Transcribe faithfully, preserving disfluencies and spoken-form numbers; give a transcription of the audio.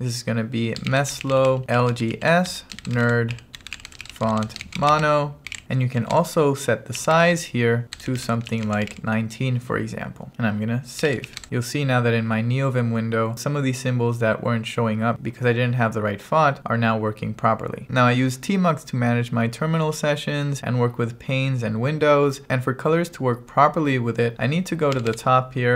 This is going to be Meslo L G S Nerd Font Mono. And you can also set the size here to something like nineteen, for example. And I'm gonna save. You'll see now that in my NeoVim window, some of these symbols that weren't showing up because I didn't have the right font are now working properly. Now I use Tmux to manage my terminal sessions and work with panes and windows. And for colors to work properly with it, I need to go to the top here